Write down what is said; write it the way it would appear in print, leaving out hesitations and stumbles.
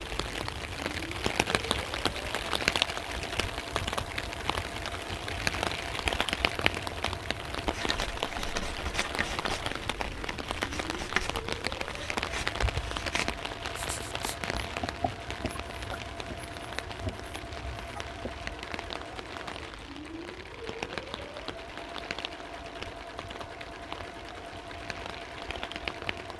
(no speech)